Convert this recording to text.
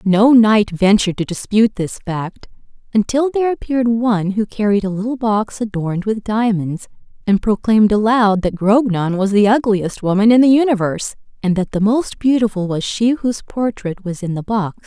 No knight ventured to dispute this fact, until there appeared one who carried a little box adorned with diamonds, and proclaimed aloud that Grognon was the ugliest woman in the universe, and that the most beautiful was she whose portrait was in the box.